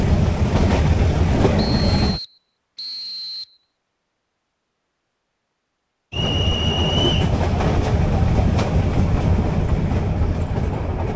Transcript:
(no speech)